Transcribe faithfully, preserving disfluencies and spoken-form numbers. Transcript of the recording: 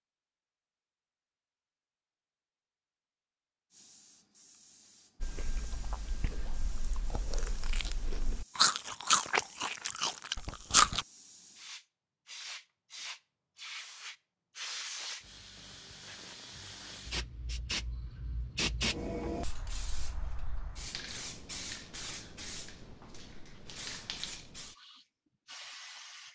(no speech)